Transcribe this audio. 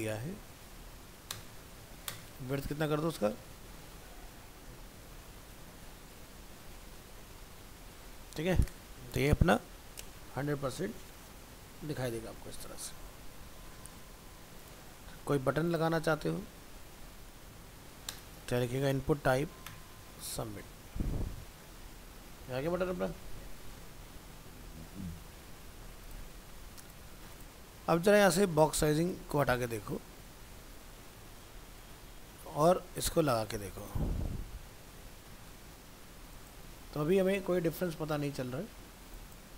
दिया है। विड्थ कितना कर दो उसका, ठीक है। तो ये अपना 100% दिखाई देगा आपको इस तरह से। कोई बटन लगाना चाहते हो तो लिखिएगा इनपुट टाइप सबमिट, आगे बटन अपना। अब जरा यहाँ से बॉक्स साइजिंग को हटा के देखो और इसको लगा के देखो, तो अभी हमें कोई डिफरेंस पता नहीं चल रहा है।